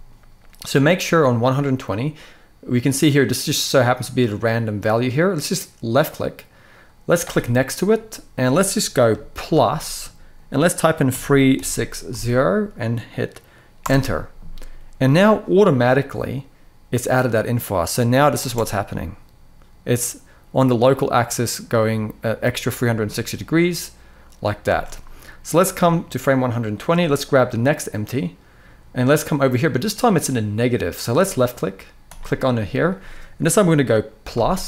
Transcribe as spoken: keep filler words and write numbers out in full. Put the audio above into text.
So make sure on one hundred twenty, we can see here, this just so happens to be the random value here. Let's just left click. Let's click next to it and let's just go plus and let's type in three six zero and hit enter. And now automatically it's added that in for us. So now this is what's happening. It's on the local axis going at extra three hundred sixty degrees like that. So let's come to frame one hundred twenty. Let's grab the next empty and let's come over here, but this time it's in a negative. So let's left click, click on it here. And this time we're going to go plus.